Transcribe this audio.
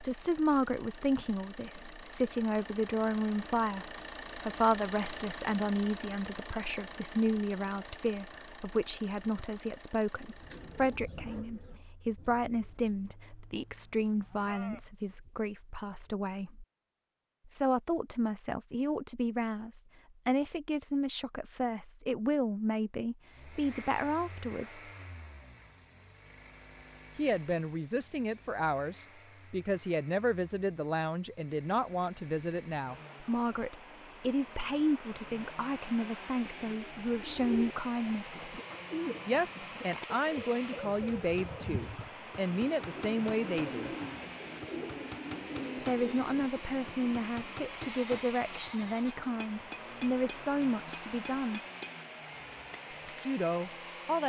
Just as Margaret was thinking all this, sitting over the drawing-room fire, her father restless and uneasy under the pressure of this newly aroused fear, of which he had not as yet spoken, Frederick came in. His brightness dimmed, but the extreme violence of his grief passed away. So I thought to myself, he ought to be roused, and if it gives him a shock at first, it will, maybe, be the better afterwards. He had been resisting it for hours, because he had never visited the lounge and did not want to visit it now. Margaret, it is painful to think I can never thank those who have shown you kindness. Yes, and I'm going to call you Babe too, and mean it the same way they do. There is not another person in the house fit to give a direction of any kind, and there is so much to be done. Judo, all that